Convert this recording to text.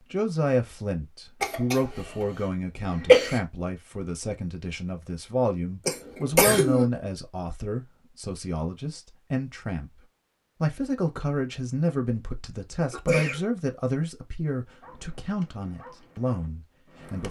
Josiah Flint, who wrote the foregoing account of tramp life for the second edition of this volume, was well known as author, sociologist, and tramp. My physical courage has never been put to the test, but I observe that others appear to count on it alone, and